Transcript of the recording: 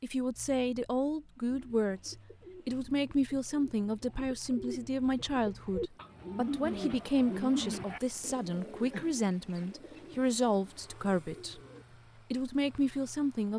If you would say the old good words, it would make me feel something of the pious simplicity of my childhood. But when he became conscious of this sudden, quick resentment, he resolved to curb it. It would make me feel something of